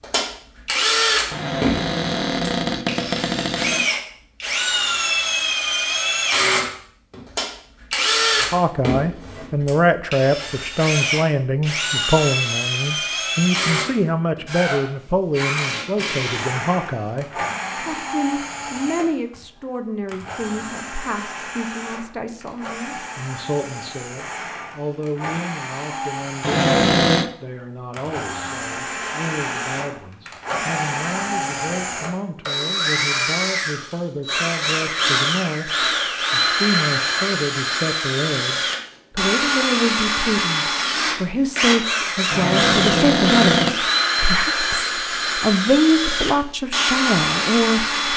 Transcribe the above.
Hawkeye and the rat trap for Stone's Landing, Napoleon I mean, and you can see how much better Napoleon is located than Hawkeye. Captain, many extraordinary things have passed since last I saw you. And the Sultan said, although men are often unjust, they are not always so, only the bad ones. Having landed the great promontory that had barred his further progress to the north, the steamer started to set the edge. The way the river would be prudent, for his sake as well as for the sake of others. Perhaps a vague blotch of shadow or